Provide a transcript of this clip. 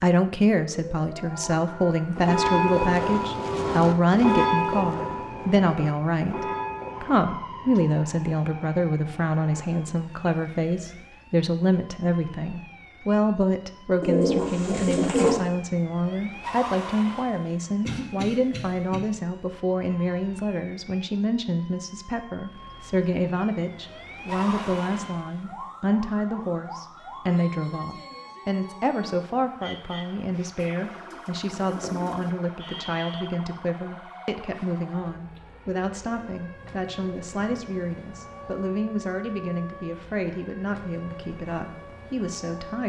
"I don't care," said Polly to herself, holding fast her little package. "I'll run and get in the car. Then I'll be all right." "Come, really though," said the elder brother with a frown on his handsome, clever face. "There's a limit to everything." "Well, but," broke in Mr. Kinney, unable to keep silence any longer, "I'd like to inquire, Mason, why you didn't find all this out before in Marian's letters when she mentioned Mrs. Pepper. Sergey Ivanovich wound up the last line, untied the horse, and they drove off." "And it's ever so far," cried Polly in despair, as she saw the small underlip of the child begin to quiver. It kept moving on, without stopping, not showing the slightest weariness, but Louis was already beginning to be afraid he would not be able to keep it up. He was so tired.